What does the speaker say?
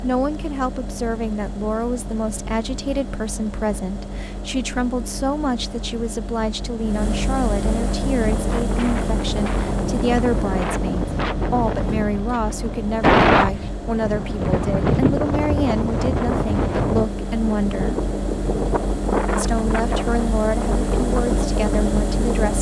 No one could help observing that Laura was the most agitated person present. She trembled so much that she was obliged to lean on Charlotte, and her tears gave an infection to the other bridesmaids, all but Mary Ross, who could never cry when other people did, and little Marianne, who did nothing but look and wonder. Stone left her and Laura to have a few words together and went to the dressing